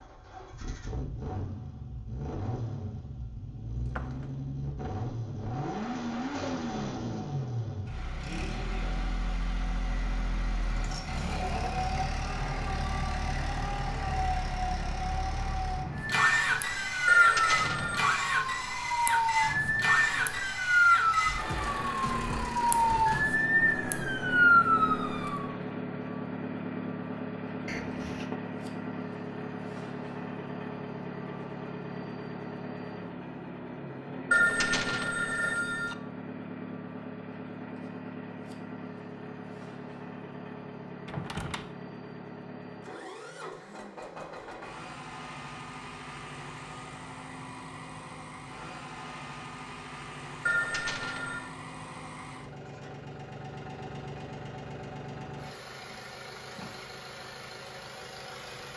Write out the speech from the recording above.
(no speech)